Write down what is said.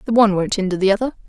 The one won't hinder the other.